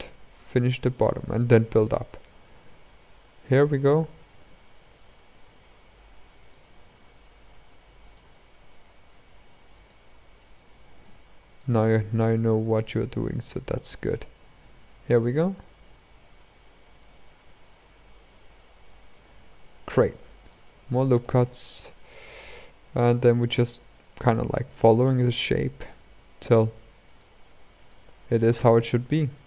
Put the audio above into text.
finish the bottom and then build up. Here we go. Now you know what you're doing, so that's good. Here we go. Great. More loop cuts. And then we just kind of like following the shape till it is how it should be.